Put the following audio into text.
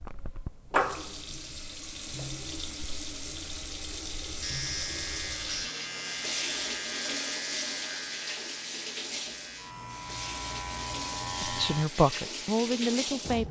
It's in your pocket. Holding the little paper